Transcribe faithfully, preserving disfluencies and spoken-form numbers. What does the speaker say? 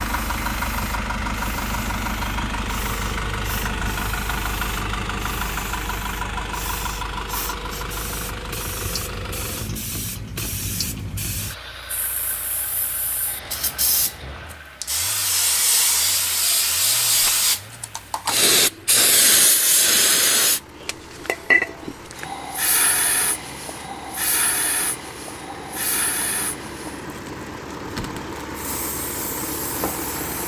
(no speech)